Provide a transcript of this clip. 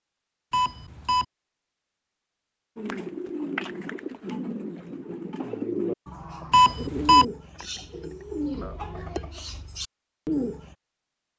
(no speech)